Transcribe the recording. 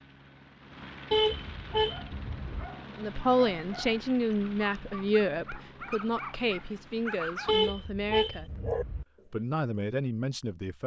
Napoleon, changing the map of Europe, could not keep his fingers from North America. But neither made any mention of the affair.